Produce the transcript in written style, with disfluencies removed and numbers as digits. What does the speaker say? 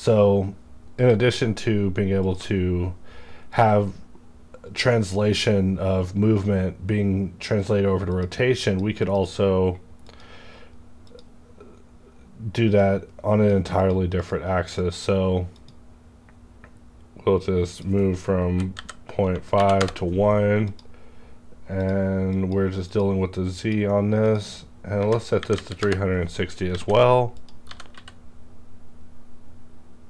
So in addition to being able to have translation of movement being translated over to rotation, we could also do that on an entirely different axis. So we'll just move from 0.5 to 1, and we're just dealing with the Z on this, and let's set this to 360 as well.